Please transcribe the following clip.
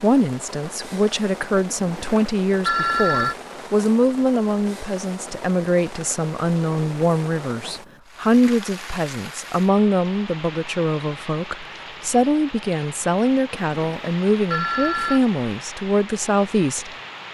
One instance, which had occurred some 20 years before, was a movement among the peasants to emigrate to some unknown warm rivers. Hundreds of peasants, among them the Bogocharovo folk, suddenly began selling their cattle and moving in whole families toward the southeast,